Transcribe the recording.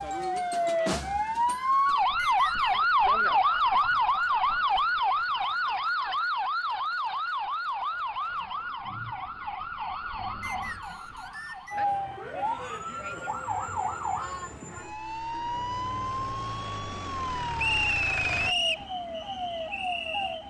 (no speech)